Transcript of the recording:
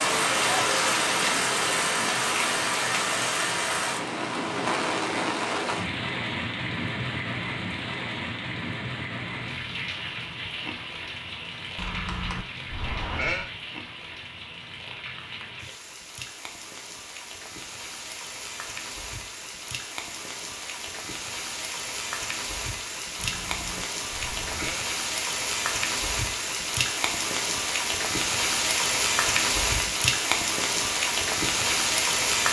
(no speech)